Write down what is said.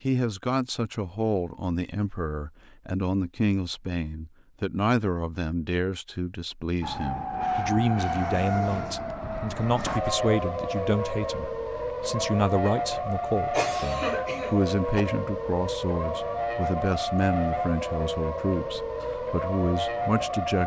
He has got such a hold on the emperor and on the king of Spain that neither of them dares to displease him. He dreams of you day and night, and cannot be persuaded that you don't hate him, since you neither write nor call. Who is impatient to cross swords with the best men in the French household troops, but who is much dejected